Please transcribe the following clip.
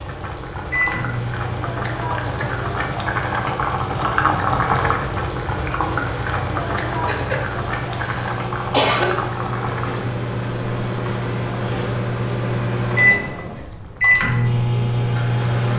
(no speech)